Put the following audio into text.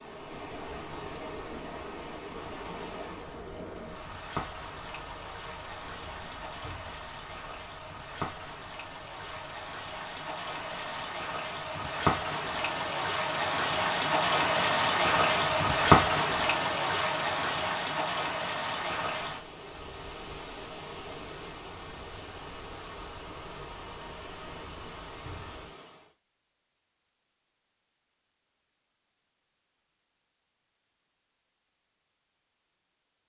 (no speech)